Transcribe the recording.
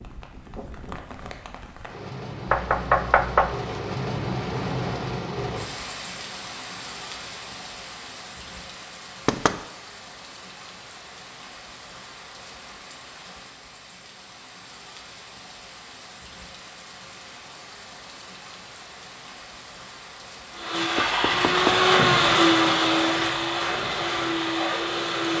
(no speech)